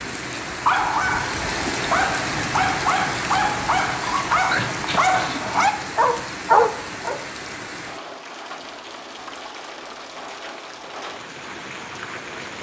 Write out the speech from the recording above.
(no speech)